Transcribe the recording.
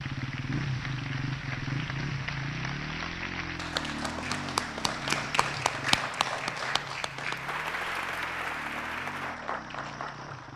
(no speech)